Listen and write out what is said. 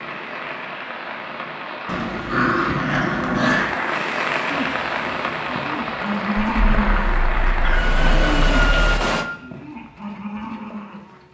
(no speech)